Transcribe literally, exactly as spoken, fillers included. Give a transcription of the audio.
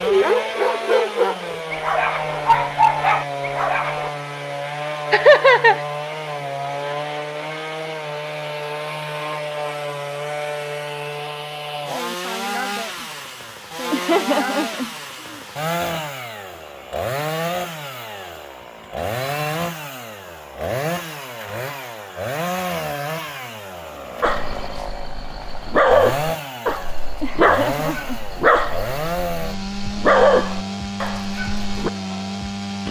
(no speech)